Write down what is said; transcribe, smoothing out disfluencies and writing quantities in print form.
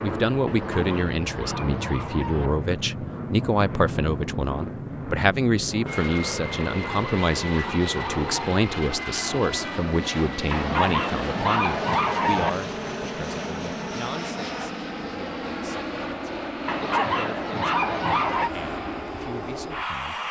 "We've done what we could in your interest, Dmitry Fyodorovich," Nikolai Parfenovich went on. "But having received from you such an uncompromising refusal to explain to us the source from which you obtained the money found upon you, we are, presently, nonsense!" It's a pair of hands for you, and, if you would be so kind,